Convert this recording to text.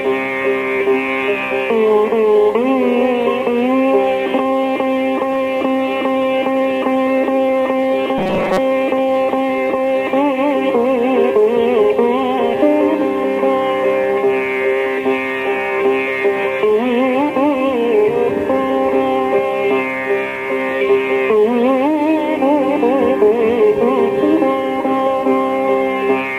(no speech)